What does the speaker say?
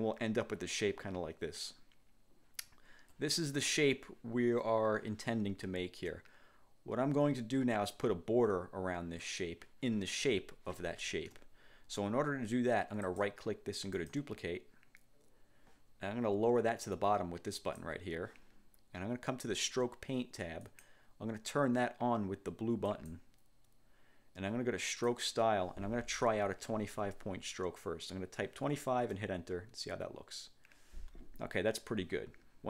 We'll end up with the shape kind of like this. This is the shape we are intending to make here. What I'm going to do now is put a border around this shape in the shape of that shape. So in order to do that, I'm going to right click this and go to duplicate. And I'm going to lower that to the bottom with this button right here. And I'm going to come to the stroke paint tab. I'm going to turn that on with the blue button. And I'm going to go to stroke style, and I'm going to try out a 25-point stroke first. I'm going to type 25 and hit enter and see how that looks. Okay, that's pretty good.